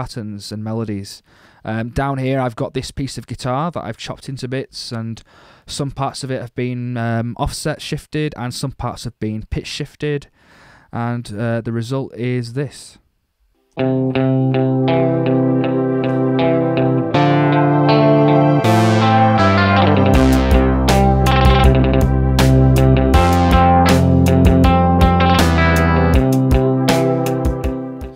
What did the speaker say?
patterns and melodies. Down here I've got this piece of guitar that I've chopped into bits, and some parts of it have been offset shifted and some parts have been pitch shifted, and the result is this.